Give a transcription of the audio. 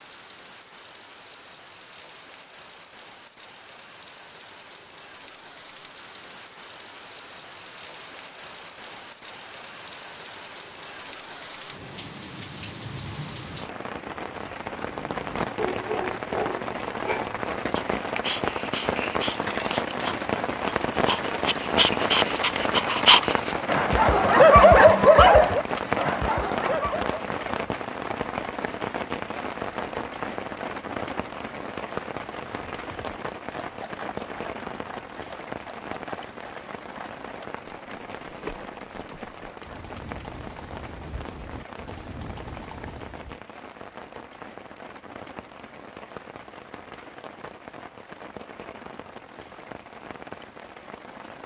(no speech)